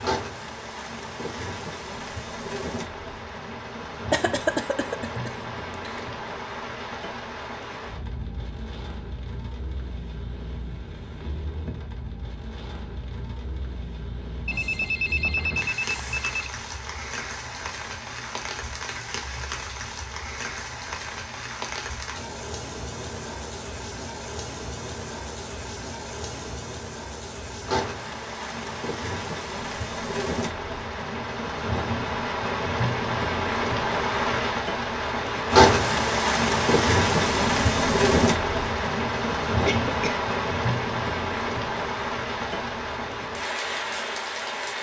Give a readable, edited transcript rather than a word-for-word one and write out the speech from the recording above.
(no speech)